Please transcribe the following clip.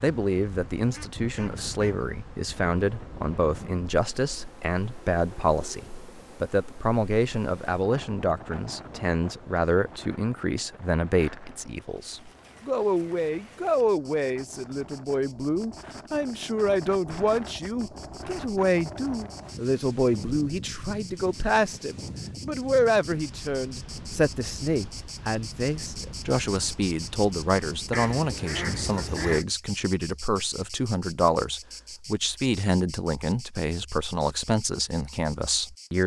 They believe that the institution of slavery is founded on both injustice and bad policy, but that the promulgation of abolition doctrines tends rather to increase than abate its evils. Go away, said Little Boy Blue. I'm sure I don't want you. Get away, do. Little Boy Blue, he tried to go past him, but wherever he turned, set the snake and faced him. Joshua Speed told the writers that on one occasion some of the Whigs contributed a purse of $200, which Speed handed to Lincoln to pay his personal expenses in the canvass.